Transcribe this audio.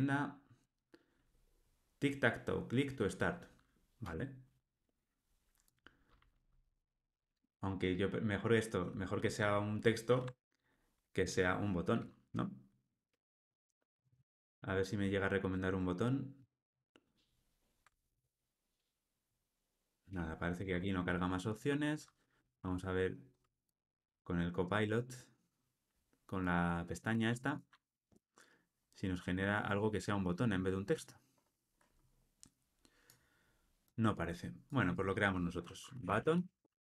tic-tac-toe, click to start, ¿vale? Aunque yo mejor que sea un texto que sea un botón, ¿no? A ver si me llega a recomendar un botón. Nada, parece que aquí no carga más opciones. Vamos a ver con el Copilot, con la pestaña esta, si nos genera algo que sea un botón en vez de un texto. No parece. Bueno, pues lo creamos nosotros. Button.